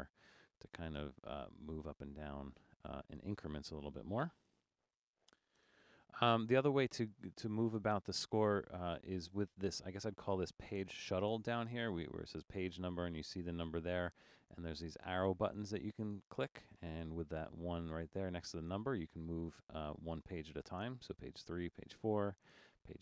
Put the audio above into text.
to kind of move up and down in increments a little bit more. The other way to move about the score is with this, I guess I'd call this page shuttle down here, where it says page number and you see the number there, and there's these arrow buttons that you can click, and with that one right there next to the number, you can move one page at a time. So page 3, page 4, page